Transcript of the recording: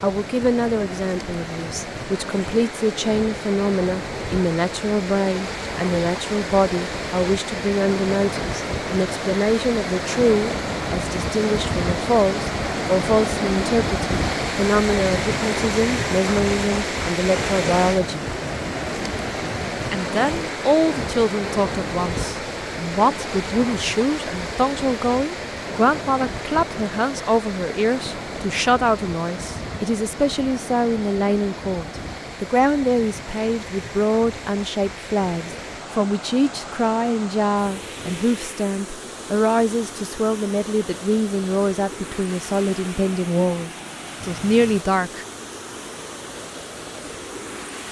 I will give another example of this, which completes the chain of phenomena in the lateral brain and the lateral body I wish to bring under notice, an explanation of the true, as distinguished from the false, or falsely interpreted, phenomena of hypnotism, mesmerism, and electrobiology. And then all the children talked at once. What, with wooden shoes and tongues were going? Grandmother clapped her hands over her ears to shut out the noise. It is especially so in the Leyland Court. The ground there is paved with broad, unshaped flags, from which each cry and jar and hoof stamp arises to swell the medley that rings and roars up between the solid impending wall. It was nearly dark.